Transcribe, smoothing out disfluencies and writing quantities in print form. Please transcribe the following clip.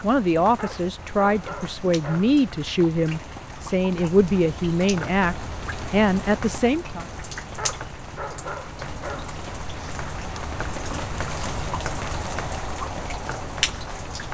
One of the officers tried to persuade me to shoot him, saying it would be a humane act, and at the same time